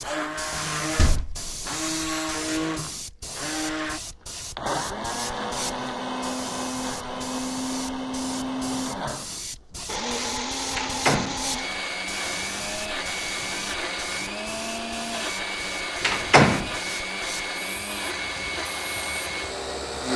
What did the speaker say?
(no speech)